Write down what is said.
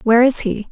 Where is he?